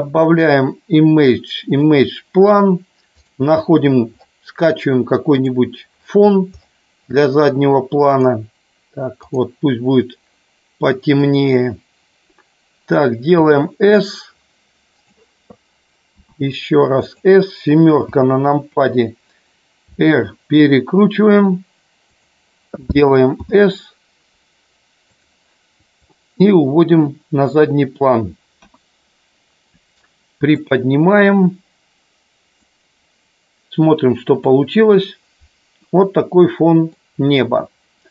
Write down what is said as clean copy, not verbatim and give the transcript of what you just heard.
Добавляем Image план. Находим, скачиваем какой-нибудь фон для заднего плана. Так, вот пусть будет потемнее. Так, делаем S. Еще раз S. Семерка на нампаде. R перекручиваем. Делаем S. И уводим на задний план. Приподнимаем. Смотрим, что получилось. Вот такой фон неба.